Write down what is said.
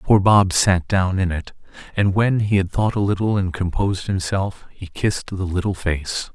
Poor Bob sat down in it, and when he had thought a little and composed himself, he kissed the little face.